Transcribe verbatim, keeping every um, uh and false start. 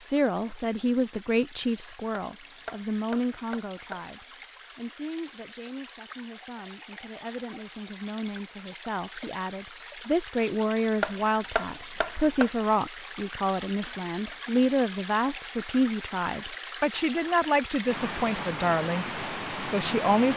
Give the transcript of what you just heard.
Cyril said he was the great chief squirrel of the Moaning Congo tribe, and seeing that Jane was sucking her thumb and could evidently think of no name for herself, he added, "This great warrior is Wildcat, Pussy for Rocks, we call it in this land, leader of the vast Futezi tribe." But she did not like to disappoint her darling, so she only